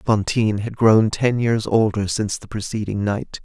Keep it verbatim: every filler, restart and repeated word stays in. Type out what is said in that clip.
Fantine had grown ten years older since the preceding night.